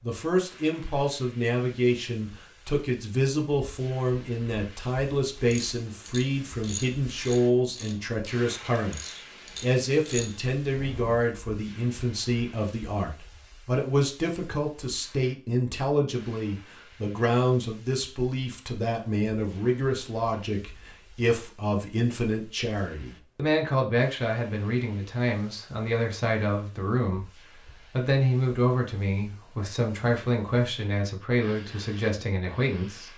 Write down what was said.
The first impulse of navigation took its visible form in that tideless basin freed from hidden shoals and treacherous currents, as if in tender regard for the infancy of the art. But it was difficult to state intelligibly the grounds of this belief to that man of rigorous logic, if of infinite charity. The man called Bagshaw had been reading the Times on the other side of the room, but then he moved over to me with some trifling question as a prelude to suggesting an acquaintance.